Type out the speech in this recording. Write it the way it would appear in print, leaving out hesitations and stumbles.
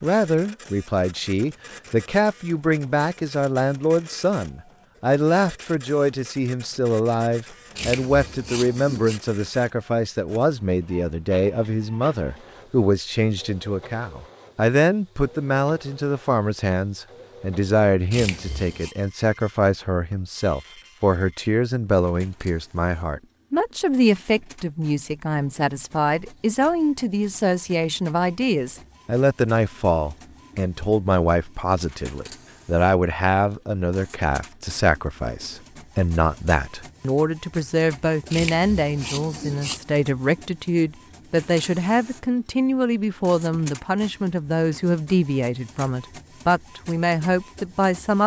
"Rather," replied she, "the calf you bring back is our landlord's son." I laughed for joy to see him still alive, and wept at the remembrance of the sacrifice that was made the other day of his mother, who was changed into a cow. I then put the mallet into the farmer's hands, and desired him to take it and sacrifice her himself, for her tears and bellowing pierced my heart. Much of the effect of music, I am satisfied, is owing to the association of ideas. I let the knife fall, and told my wife positively that I would have another calf to sacrifice, and not that. In order to preserve both men and angels in a state of rectitude, that they should have continually before them the punishment of those who have deviated from it. But we may hope that by some